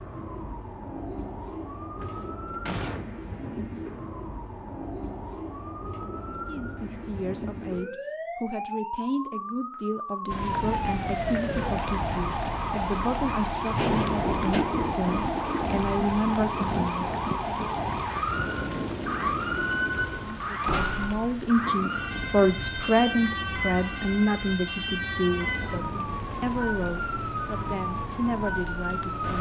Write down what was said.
60 years of age, who had retained a good deal of the vigor and activity of his youth. At the bottom I struck my head against a stone, and I remembered a thing. That was gnawed in cheek, for it spread and spread, and nothing that you could do would stop it. He never wrote, but then he never did write it